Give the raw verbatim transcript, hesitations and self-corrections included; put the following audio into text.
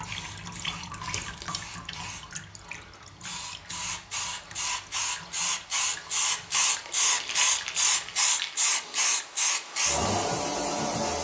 (no speech)